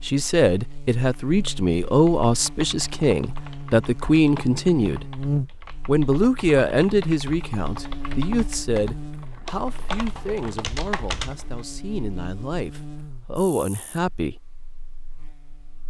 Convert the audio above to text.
She said, "It hath reached me, O auspicious king," that the queen continued. When Bulukiya ended his recount, the youth said, "How few things of marvel hast thou seen in thy life, O unhappy!"